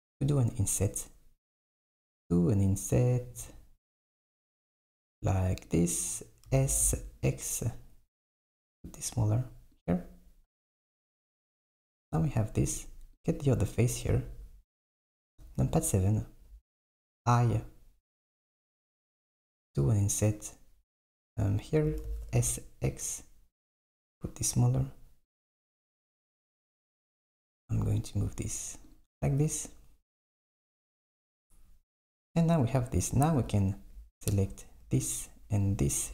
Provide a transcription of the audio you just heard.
to do an inset. Do an inset like this, SX, put this smaller here. Now we have this, get the other face here, numpad 7, I, do an inset here, SX, put this smaller. I'm going to move this like this. And now we have this. Now we can select this and this